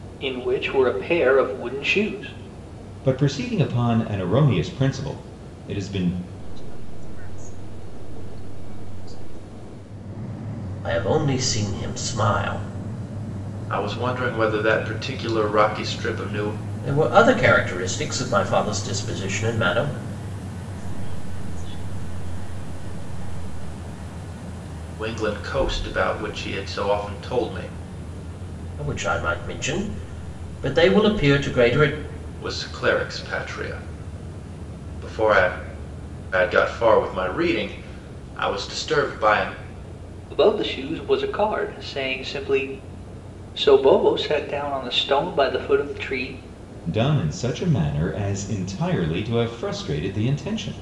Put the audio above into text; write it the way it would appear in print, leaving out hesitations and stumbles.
in which were a pair of wooden shoes. But proceeding upon an erroneous principle, it has been... I have only seen him smile. I was wondering whether that particular rocky strip of new... There were other characteristics of my father's disposition and manner. Wingland coast about which he had so often told me. Which I might mention, but they will appear to greater... was Cleric's Patria. Before I had got far with my reading, I was disturbed by an... Above the shoes was a card, saying simply, "So Bobo sat down on the stone by the foot of the tree," done in such a manner as entirely to have frustrated the intention.